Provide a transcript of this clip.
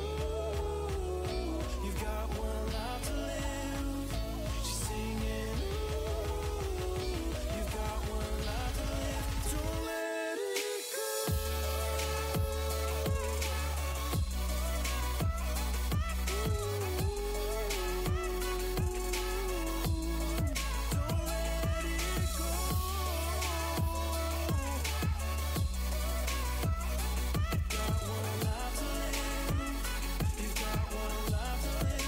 You've got one life to live. She's singing, you've got one life to live. Don't let it go. Don't let it go. You've got one life to live. You've got one life to live.